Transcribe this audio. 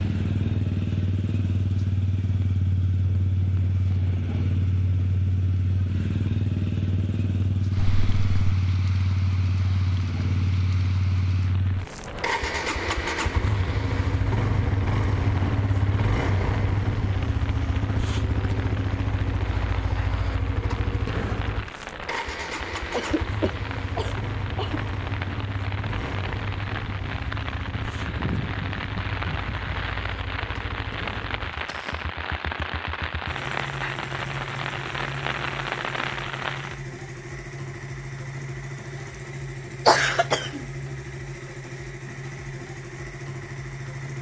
(no speech)